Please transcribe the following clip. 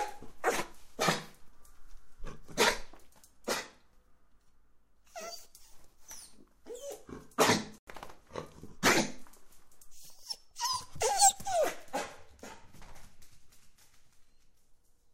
(no speech)